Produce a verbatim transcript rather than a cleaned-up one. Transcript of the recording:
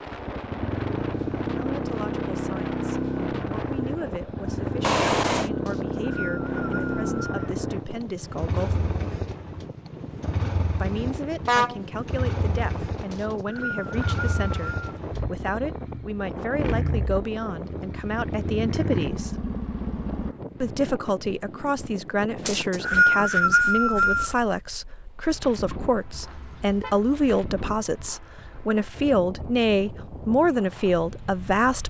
Paleontological science. What we knew of it was sufficient to explain our behavior in the presence of this stupendous goggle. By means of it, I can calculate the depth and know when we have reached the center. Without it, we might very likely go beyond and come out at the antipodes. With difficulty, across these granite fissures and chasms mingled with silex, crystals of quartz, and alluvial deposits, when a field, nay, more than a field, a vast